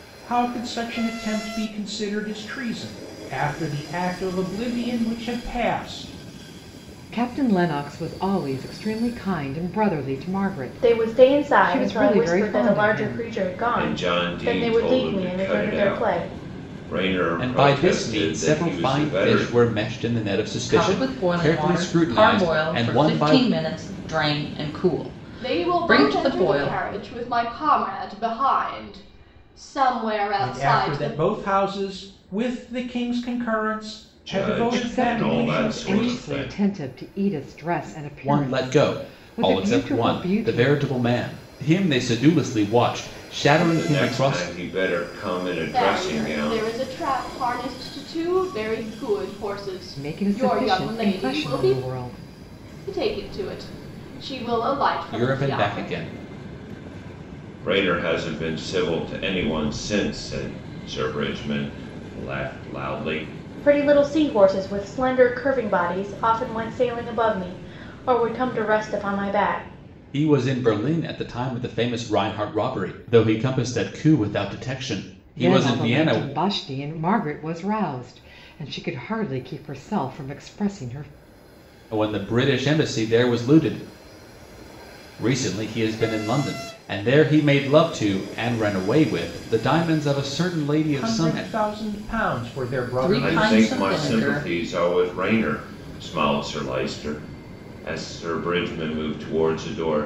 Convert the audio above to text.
How could such an attempt be considered as treason, after the act of oblivion which had passed? Captain Lennox was always extremely kind and brotherly to Margaret. They would stay inside until I whispered that the larger creature had gone. And John Dean then they would leave me and return to their play. And by this means, several fine fish were meshed in the net of suspicion, carefully scrutinized, and one by 15 minutes, drain and cool. They will bring to the boil carriage with my comrade behind, somewhere outside. And after that, both houses, with the king's concurrence, had devoted family anxiously attentive to Edith's dress and appearance. One let go, all except one, the veritable man. Him they sedulously watched, shadowing him across. Next time he better come in a dressing gown. There is a trap harnessed to 2 very good horses. Making a sufficient impression on the world. Take it to it. She will alight from Europe and back again. Raynor hasn't been civil to anyone since, said Sir Bridgman, laughed loudly. Pretty little seahorses with slender, curving bodies often went sailing above me, or would come to rest upon my back. He was in Berlin at the time of the famous Reinhardt robbery, though he compassed that coup without detection. He was in Vienna. Vashti and Margaret was roused, and she could hardly keep herself from expressing her. When the British embassy there was looted. Recently he has been in London, and there he made love to, and ran away with, the diamonds of a certain lady of some... £100,000 for their brother. I think my sympathies are with Raynor, smiled Sir Leicester, as Sir Bridgman moved towards the door.